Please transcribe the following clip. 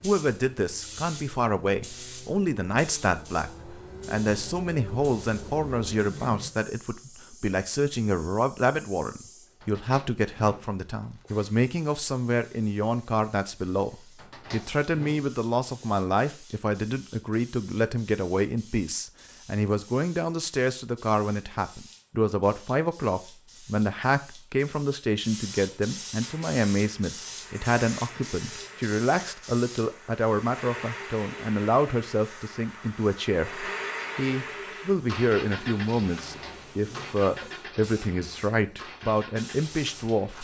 Whoever did this can't be far away. Only the night's that black. And there's so many holes and corners hereabouts that it would be like searching a rabbit warren. You'll have to get help from the town. He was making off somewhere in yon car that's below. He threatened me with the loss of my life if I didn't agree to let him get away in peace. And he was going down the stairs to the car when it happened. It was about 5 o'clock when the hack came from the station to get them, and to my amazement, it had an occupant. She relaxed a little at our matter-of-fact tone and allowed herself to sink into a chair. He will be here in a few moments if everything is right. About an impish dwarf